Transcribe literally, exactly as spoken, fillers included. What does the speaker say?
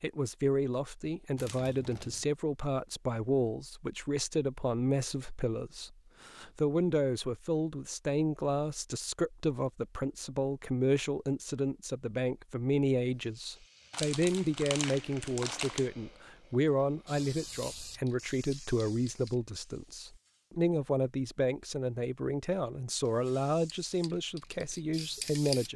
It was very lofty and divided into several parts by walls which rested upon massive pillars. The windows were filled with stained glass descriptive of the principal commercial incidents of the bank for many ages. They then began making towards the curtain, whereon I let it drop and retreated to a reasonable distance. Of one of these banks in a neighbouring town, and saw a large assemblage of cashiers and managers.